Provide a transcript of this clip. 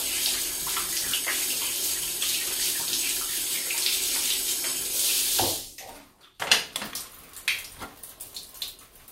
(no speech)